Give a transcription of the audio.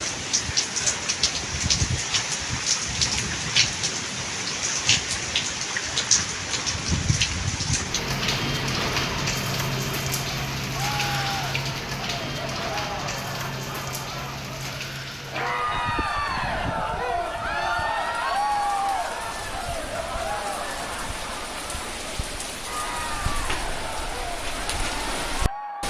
(no speech)